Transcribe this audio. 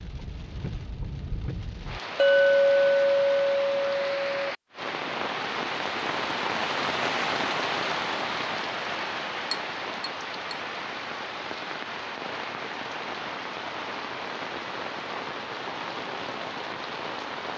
(no speech)